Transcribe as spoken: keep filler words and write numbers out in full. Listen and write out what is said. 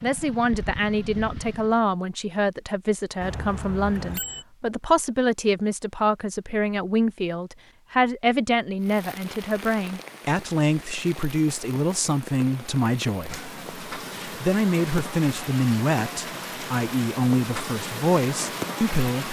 Leslie wondered that Annie did not take alarm when she heard that her visitor had come from London, but the possibility of Mister Parker's appearing at Wingfield had evidently never entered her brain. At length she produced a little something to my joy. Then I made her finish the minuet, that is only the first voice, until